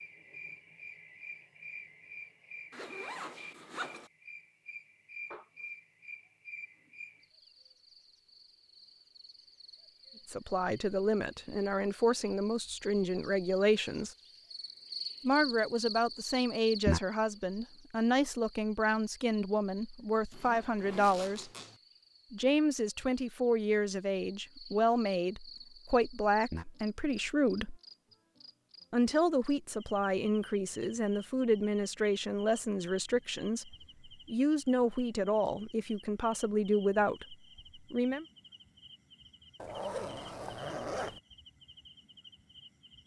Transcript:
Supply to the limit and are enforcing the most stringent regulations. Margaret was about the same age as her husband, a nice-looking brown-skinned woman worth $500. James is 24 years of age, well-made, quite black, and pretty shrewd. Until the wheat supply increases and the Food Administration lessens restrictions, use no wheat at all if you can possibly do without. Remember?